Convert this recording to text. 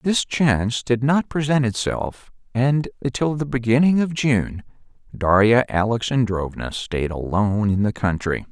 This chance did not present itself, and until the beginning of June, Darya Alexandrovna stayed alone in the country.